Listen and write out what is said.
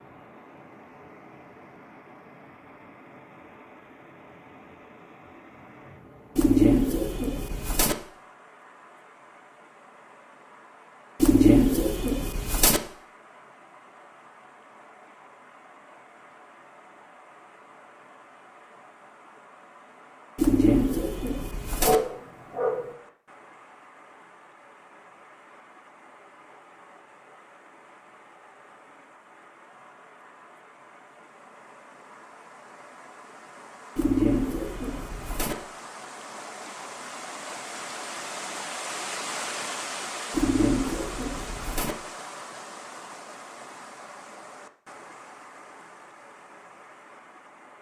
(no speech)